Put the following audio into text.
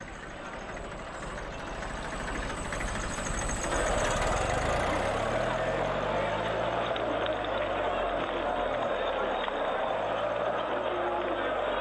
(no speech)